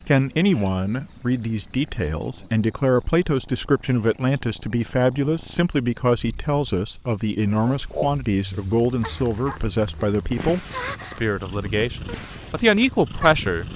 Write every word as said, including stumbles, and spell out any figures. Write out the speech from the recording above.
Can anyone read these details and declare Plato's description of Atlantis to be fabulous simply because he tells us of the enormous quantities of gold and silver possessed by the people? Spirit of litigation. But the unequal pressure